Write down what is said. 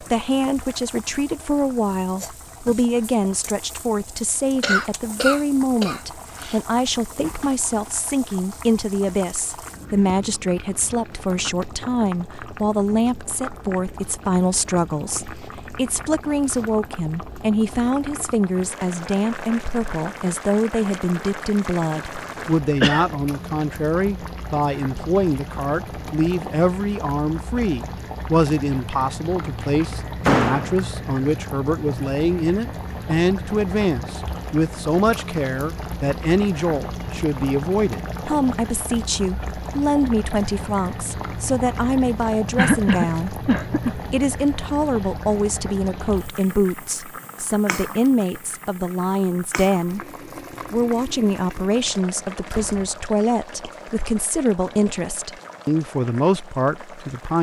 The hand which has retreated for a while will be again stretched forth to save me at the very moment when I shall think myself sinking into the abyss. The magistrate had slept for a short time while the lamp set forth its final struggles. Its flickerings awoke him, and he found his fingers as damp and purple as though they had been dipped in blood. Would they not, on the contrary, by employing the cart, leave every arm free? Was it impossible to place the mattress on which Herbert was laying in it, and to advance with so much care that any jolt should be avoided? Come, I beseech you, lend me 20 francs, so that I may buy a dressing gown. It is intolerable always to be in a coat and boots. Some of the inmates of the Lion's Den were watching the operations of the prisoner's toilette with considerable interest. For the most part, to the